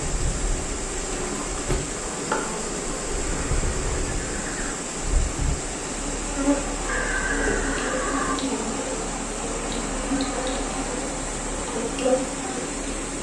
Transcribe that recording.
(no speech)